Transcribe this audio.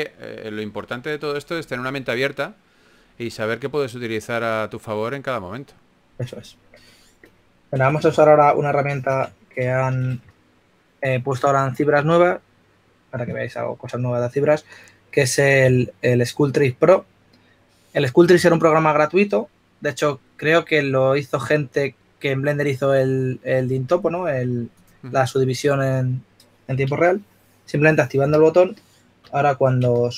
lo importante de todo esto es tener una mente abierta y saber que puedes utilizar a tu favor en cada momento. Eso es. Bueno, vamos a usar ahora una herramienta que han puesto ahora en Cibras nueva, para que veáis algo, cosas nuevas de Cibras, que es el Skulltrace Pro. El Skulltrace era un programa gratuito. De hecho, creo que lo hizo gente que en Blender hizo el Dintopo, ¿no? La subdivisión en tiempo real. Simplemente activando el botón, ahora cuando